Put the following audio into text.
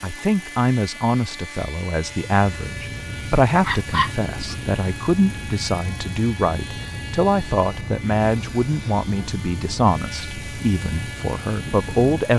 I think I'm as honest a fellow as the average, but I have to confess that I couldn't decide to do right till I thought that Madge wouldn't want me to be dishonest, even for her. Of old